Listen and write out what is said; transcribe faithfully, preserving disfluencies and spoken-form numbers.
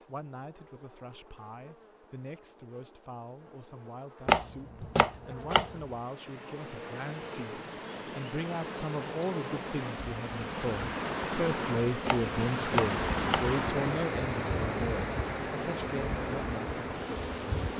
One night it was a thrush pie, the next a roast fowl or some wild duck soup, and once in a while she would give us a grand feast, and bring out some of all the good things we had in store. First lay through a dense wood, where we saw no end of small birds, and such game could not matter.